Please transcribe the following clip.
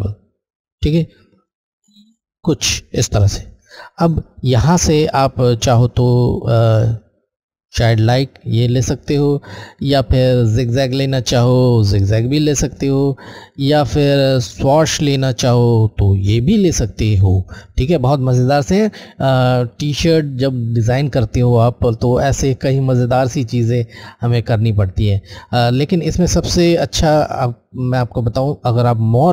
Example, ठीक है, कुछ इस तरह से। अब यहाँ से आप चाहो तो चाइल्ड लाइक ये ले सकते हो, या फिर जिगजैग लेना चाहो जिगजैग भी ले सकते हो, या फिर स्वॉश लेना चाहो तो ये भी ले सकते हो, ठीक है। बहुत मज़ेदार से टी शर्ट जब डिज़ाइन करते हो आप तो ऐसे कई मज़ेदार सी चीज़ें हमें करनी पड़ती हैं, लेकिन इसमें सबसे अच्छा मैं आपको बताऊं, अगर आप मोर